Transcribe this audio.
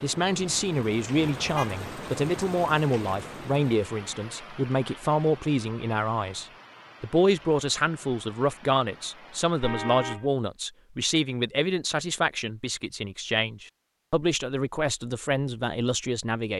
This mountain scenery is really charming, but a little more animal life, reindeer for instance, would make it far more pleasing in our eyes. The boys brought us handfuls of rough garnets, some of them as large as walnuts, receiving with evident satisfaction biscuits in exchange. Published at the request of the friends of that illustrious navigator.